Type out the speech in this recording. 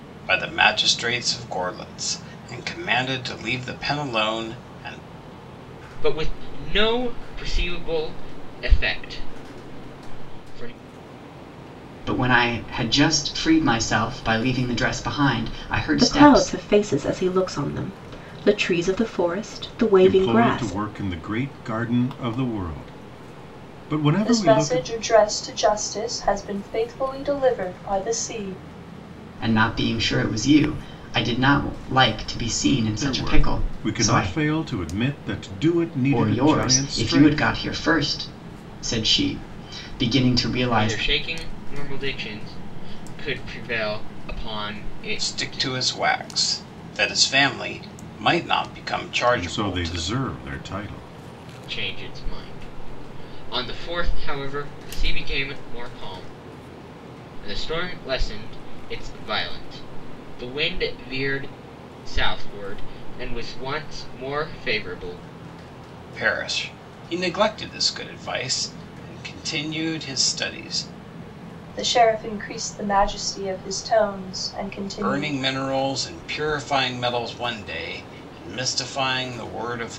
by the magistrates of Gorlitz, and commanded to leave the pen alone, but with no perceivable effect. But when I had just freed myself by leaving the dress behind, I heard steps. The clouds have faces as he looks on them. The trees of the forest, the waving grass. To work in the great garden of the world. But whenever this message addressed to justice has been faithfully delivered by the sea. And not being sure it was you, I did not like to be seen in such a pickle. We cannot fail to admit that to do it needed a giant strength. If you had got here first, said she, beginning to realize. Neither shaking nor maledictions could prevail upon it. Stick to his wax, that his family might not become chargeable. And so they deserve their title. Change its mind. On the 4th, however, the sea became more calm, and the storm lessened its violence. The wind veered southward, and was once more favorable. Paris. He neglected this good advice, and continued his studies. The sheriff increased the majesty of his tones, and continued. Burning minerals and purifying metals one day, and mystifying the word of